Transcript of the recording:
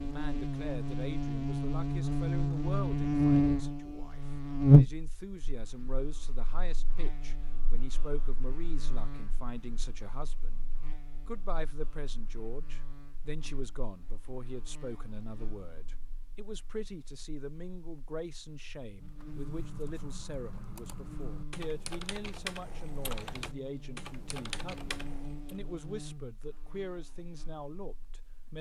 Man declared that Adrian was the luckiest fellow in the world in finding such a wife. His enthusiasm rose to the highest pitch when he spoke of Marie's luck in finding such a husband. Goodbye for the present, George. Then she was gone before he had spoken another word. It was pretty to see the mingled grace and shame with which the little ceremony was performed. He appeared to be nearly so much annoyed as the agent from Tillytubby, and it was whispered that, queer as things now looked,